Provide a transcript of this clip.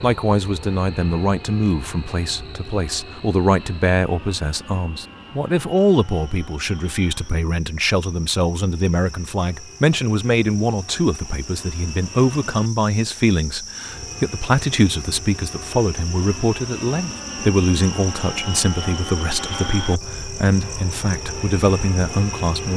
Likewise was denied them the right to move from place to place, or the right to bear or possess arms. What if all the poor people should refuse to pay rent and shelter themselves under the American flag? Mention was made in 1 or 2 of the papers that he had been overcome by his feelings. Yet the platitudes of the speakers that followed him were reported at length. They were losing all touch and sympathy with the rest of the people, and, in fact, were developing their own class